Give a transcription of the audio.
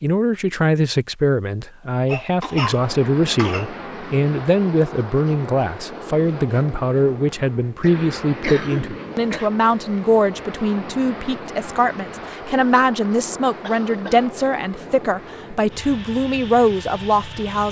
In order to try this experiment, I half exhausted a receiver, and then with a burning glass, fired the gunpowder which had been previously put into it. Into a mountain gorge between two peaked escarpments, can imagine this smoke rendered denser and thicker by two gloomy rows of lofty houses.